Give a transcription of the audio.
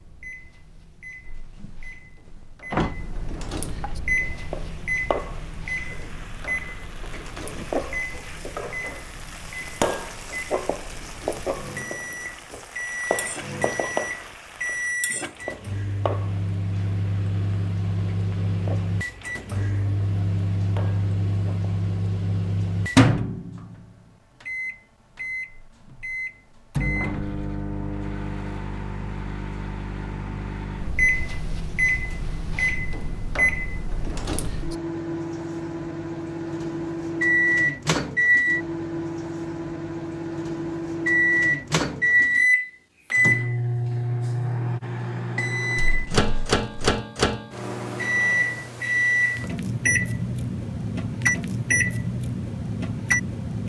(no speech)